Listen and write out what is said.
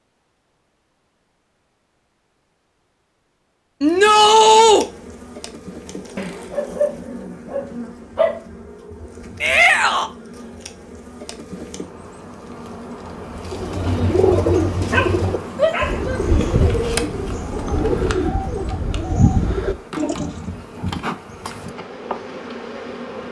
No! Yeah!